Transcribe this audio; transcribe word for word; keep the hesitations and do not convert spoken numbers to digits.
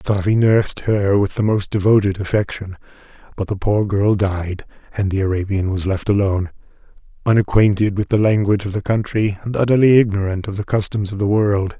Thuffy nursed her with the most devoted affection, but the poor girl died, and the Arabian was left alone. Unacquainted with the language of the country, and utterly ignorant of the customs of the world,